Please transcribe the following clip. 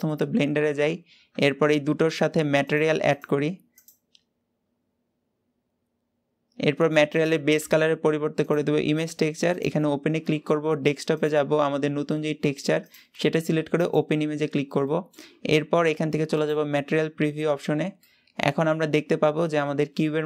প্রথমত ব্লেন্ডারে যাই, এরপর এই দুটোর সাথে ম্যাটেরিয়াল অ্যাড করি, এরপর ম্যাটেরিয়ালের বেস কালারের পরিবর্তে করে দেবো ইমেজ টেক্সচার। এখানে ওপেনে ক্লিক করব, ডেস্কটপে যাব, আমাদের নতুন যে টেক্সচার সেটা সিলেক্ট করে ওপেন ইমেজে ক্লিক করব। এরপর এখান থেকে চলে যাব ম্যাটেরিয়াল প্রিভিউ অপশনে। এখন আমরা দেখতে পাবো যে আমাদের কিউবের